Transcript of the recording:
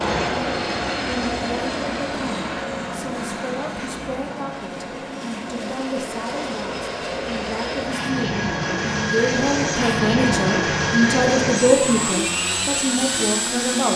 So he spread out his prayer carpet and took down the saddle bags and back of his mule and laid down their furniture in charge of the doorkeeper that he might walk her about.